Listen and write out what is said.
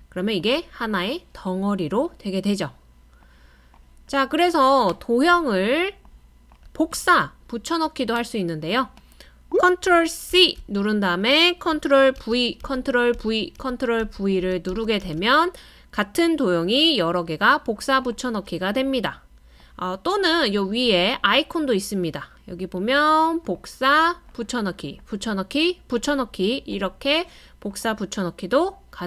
그러면 이게 하나의 덩어리로 되게 되죠. 자, 그래서 도형을 복사, 붙여넣기도 할 수 있는데요. Ctrl C 누른 다음에 Ctrl V, Ctrl V, Ctrl V를 누르게 되면 같은 도형이 여러 개가 복사, 붙여넣기가 됩니다. 또는 요 위에 아이콘도 있습니다. 여기 보면 복사, 붙여넣기, 붙여넣기, 붙여넣기 이렇게 복사, 붙여넣기도 가능합니다.